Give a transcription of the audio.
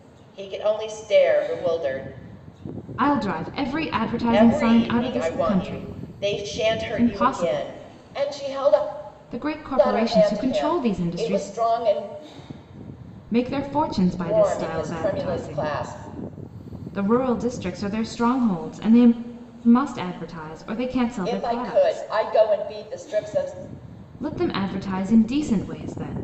He could only stare, bewildered. I'll drive every advertising sign out of this country. They shan't hurt you again. And she held up the great corporations who control these industries. It was strong and make their fortunes by this style of advertising. The rural districts are their strongholds, and they must advertise, or they can't sell their products. If I could, I'd go and beat the strips of... Let them advertise in decent ways, then.